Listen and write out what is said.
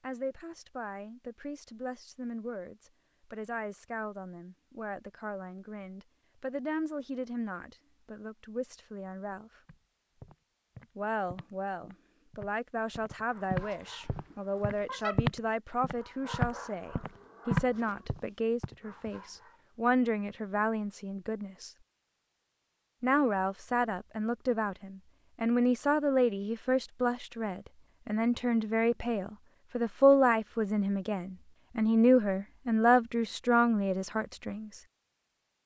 As they passed by, the priest blessed them in words, but his eyes scowled on them, whereat the carline grinned. But the damsel heeded him not, but looked wistfully on Ralph. "Well, well, belike thou shalt have thy wish, although whether it shall be to thy profit who shall say?" He said naught, but gazed at her face, wondering at her valiancy and goodness. Now Ralph sat up and looked about him, and when he saw the lady he first blushed red, and then turned very pale, for the full life was in him again, and he knew her, and love drew strongly at his heart strings.